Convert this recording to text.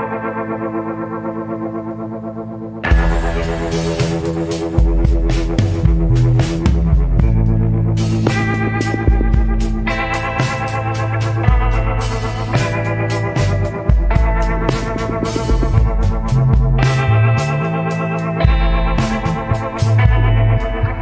(no speech)